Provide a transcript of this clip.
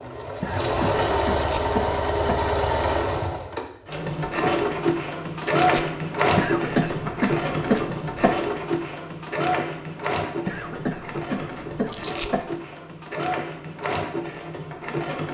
(no speech)